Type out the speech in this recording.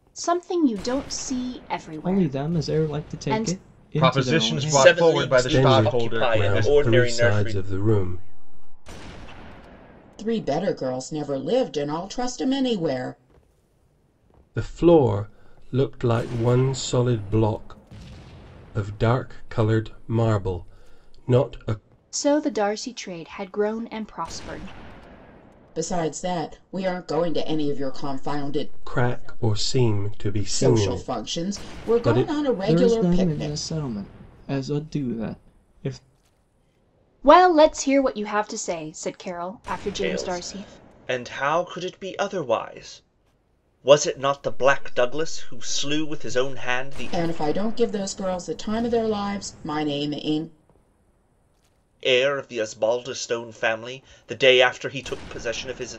Something you don't see everywhere. Only them, as Eric like to take it. Propositions brought forward by the stockholder. An ordinary sides of the room. 3 better girls never lived, and I'll trust them anywhere. The floor looked like one solid block of dark-colored marble, not a... So the Darcy trade had grown and prospered. Besides that, we aren't going to any of your confounded... crack or seam to be seen. Social functions. We're going on a regular picnic. In a settlement, as I do that. If... Well, let's hear what you have to say, said Carol, after James Darcy. And how could it be otherwise? Was it not the Black Douglas who slew with his own hand the... And if I don't give those girls the time of their lives, my name ain't... heir of the Osbaldistone family the day after he took possession of his...